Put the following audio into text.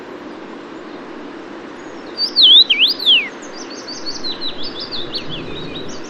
(no speech)